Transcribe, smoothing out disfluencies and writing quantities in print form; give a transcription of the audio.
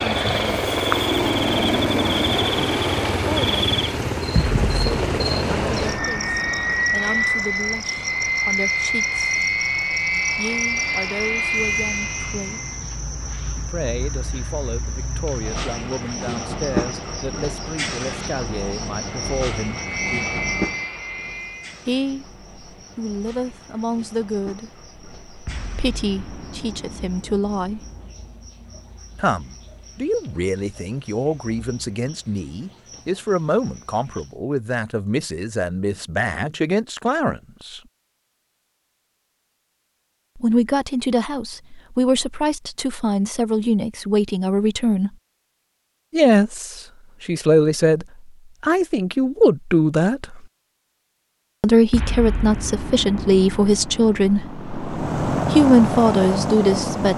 And unto the blush on their cheeks. Ye are those who again pray. Prayed as he followed the victorious young woman downstairs, that l'esprit de l'escalier might befall him. He who liveth amongst the good, pity teacheth him to lie. Come, do you really think your grievance against me is for a moment comparable with that of Mrs. and Miss Batch against Clarence? When we got into the house, we were surprised to find several eunuchs waiting our return. Yes, she slowly said, I think you would do that. Whether he cared not sufficiently for his children. Human fathers do this but